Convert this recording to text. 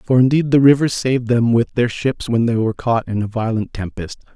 For indeed the rivers saved them with their ships when they were caught in a violent tempest.